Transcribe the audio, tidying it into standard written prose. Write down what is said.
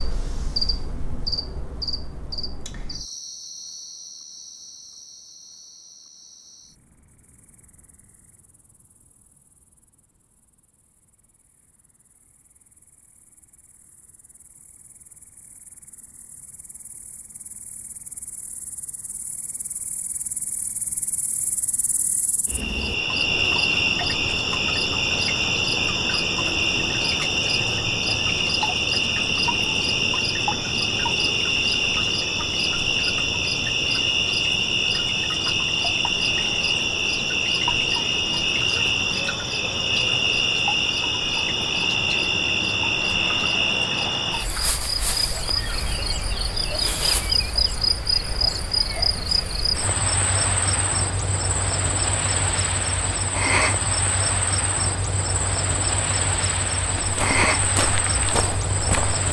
(no speech)